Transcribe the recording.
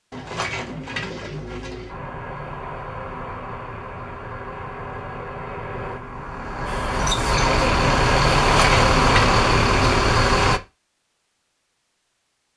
(no speech)